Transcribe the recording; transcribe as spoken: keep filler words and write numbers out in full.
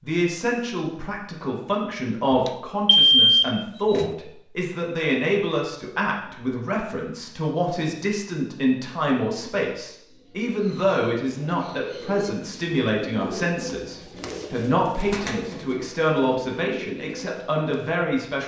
The essential practical function of consciousness and thought is that they enable us to act with reference to what is distant in time or space, even though it is not at present stimulating our senses, and not patent to external observation except under very special